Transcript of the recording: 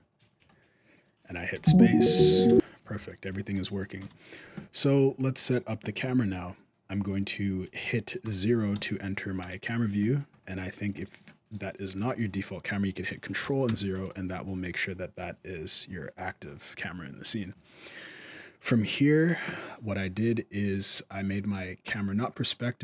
And I hit space. Perfect. Everything is working. So let's set up the camera now. I'm going to hit 0 to enter my camera view. And I think if that is not your default camera, you can hit Control and 0, and that will make sure that that is your active camera in the scene. From here, what I did is I made my camera not perspective,